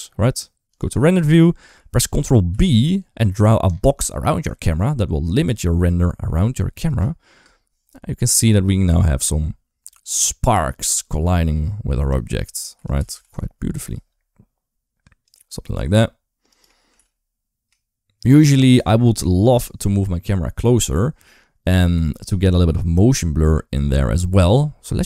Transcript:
right? Go to render view, press Ctrl B and draw a box around your camera that will limit your render around your camera. You can see that we now have some sparks colliding with our objects, right? Quite beautifully. Something like that. Usually I would love to move my camera closer and to get a little bit of motion blur in there as well. So let's